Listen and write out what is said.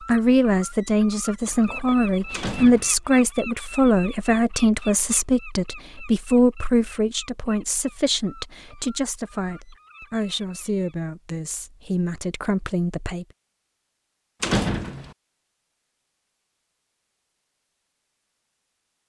I realised the dangers of this inquiry and the disgrace that would follow if our attempt was suspected before proof reached a point sufficient to justify it. "I shall see about this," he muttered, crumpling the paper.